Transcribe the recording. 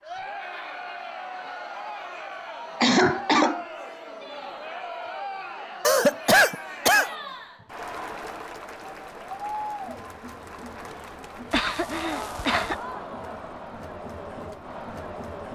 (no speech)